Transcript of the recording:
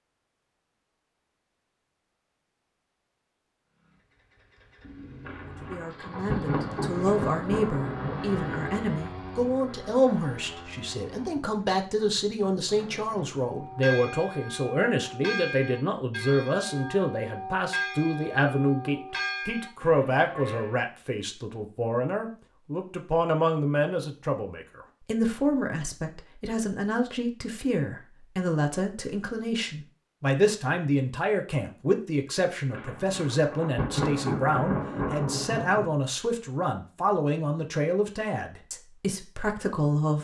To be our commandant, to love our neighbor, even our enemy. Go on to Elmhurst, she said, and then come back to the city on the St. Charles Road. They were talking so earnestly that they did not observe us until they had passed through the avenue gate. Pete Krovac was a rat-faced little foreigner, looked upon among the men as a troublemaker. In the former aspect, it has an analogy to fear, and the latter to inclination. By this time, the entire camp, with the exception of Professor Zeppelin and Stacy Brown, had set out on a swift run, following on the trail of Tad. Is practical love.